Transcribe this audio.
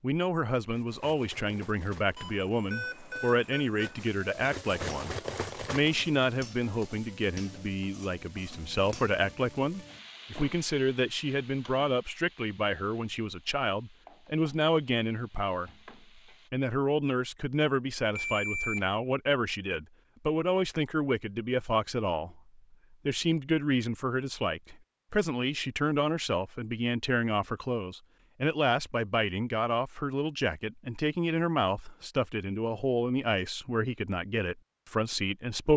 We know her husband was always trying to bring her back to be a woman, or at any rate to get her to act like one. May she not have been hoping to get him to be like a beast himself, or to act like one? If we consider that she had been brought up strictly by her when she was a child, and was now again in her power, and that her old nurse could never be satisfied with her now, whatever she did, but would always think her wicked to be a fox at all, there seemed good reason for her dislike. Presently she turned on herself and began tearing off her clothes, and at last, by biting, got off her little jacket, and taking it in her mouth, stuffed it into a hole in the ice where he could not get it, front seat, and spoke